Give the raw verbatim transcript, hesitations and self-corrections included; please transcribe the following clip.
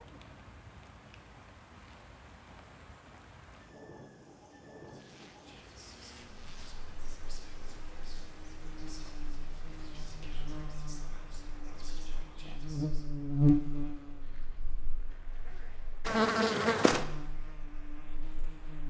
(no speech)